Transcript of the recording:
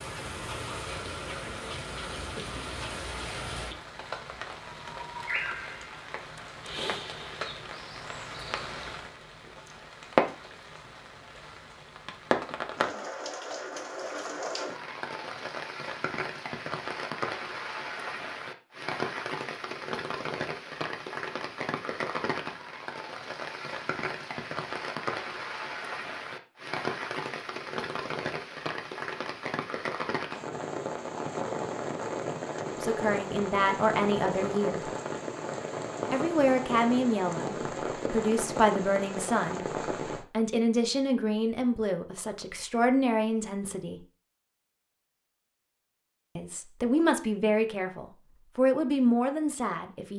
Occurring in that or any other year. Everywhere cadmium yellow, produced by the burning sun, and in addition a green and blue of such extraordinary intensity is that we must be very careful, for it would be more than sad if